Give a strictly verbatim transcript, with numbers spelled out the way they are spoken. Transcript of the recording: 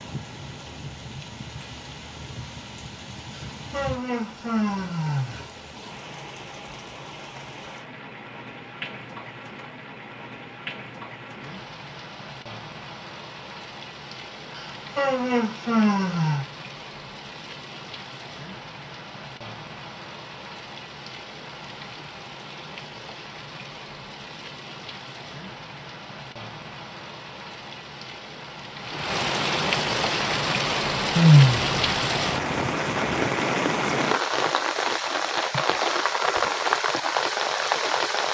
(no speech)